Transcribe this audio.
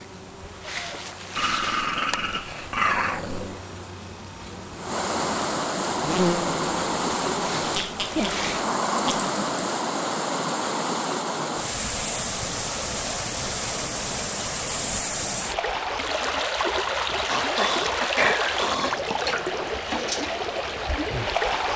(no speech)